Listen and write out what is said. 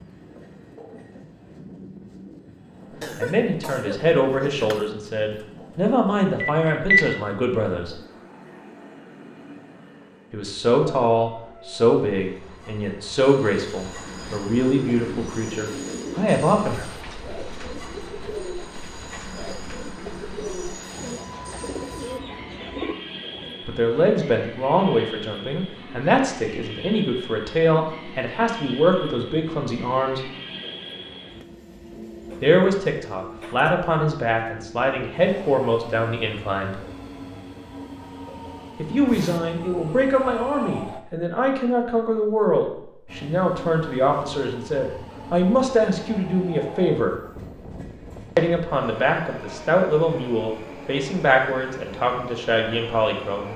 And then he turned his head over his shoulders and said, "Never mind the fire and pincers, my good brothers." He was so tall, so big, and yet so graceful, a really beautiful creature I have often heard. But their legs bent the wrong way for jumping, and that stick isn't any good for a tail, and it has to be worked with those big clumsy arms. There was Tik-Tok, flat upon his back and sliding head foremost down the incline. "If you resign, it will break up my army, and then I cannot conquer the world." She now turned to the officers and said, "I must ask you to do me a favor." Riding upon the back of the stout little mule, facing backwards and talking to Shaggy and Polychrome,